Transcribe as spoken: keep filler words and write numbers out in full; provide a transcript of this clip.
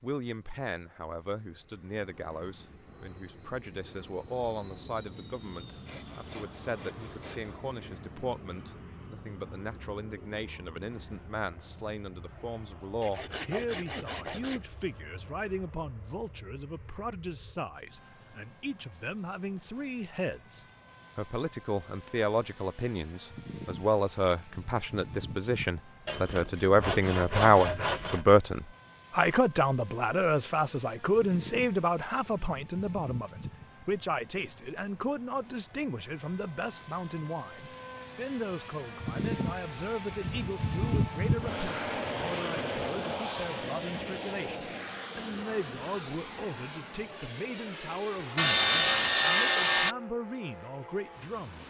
William Penn, however, who stood near the gallows, and whose prejudices were all on the side of the government, afterwards said that he could see in Cornish's deportment nothing but the natural indignation of an innocent man slain under the forms of law. Here we saw huge figures riding upon vultures of a prodigious size, and each of them having three heads. Her political and theological opinions, as well as her compassionate disposition, led her to do everything in her power for Burton. I cut down the bladder as fast as I could and saved about half a pint in the bottom of it, which I tasted and could not distinguish it from the best mountain wine. In those cold climates I observed that the eagles flew with greater rapidity, in order, I suppose, to keep their blood in circulation, and Magog were ordered to take the maiden tower of Windsor and make a tambourine or great drum.